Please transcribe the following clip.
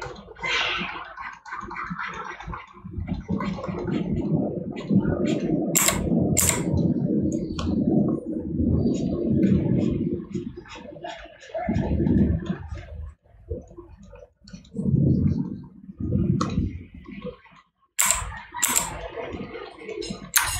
(no speech)